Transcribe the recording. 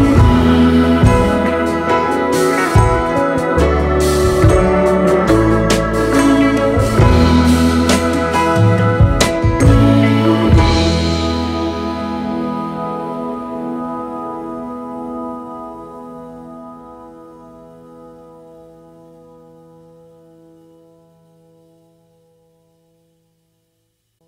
(no speech)